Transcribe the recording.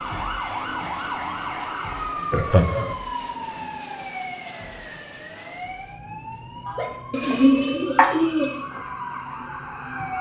(no speech)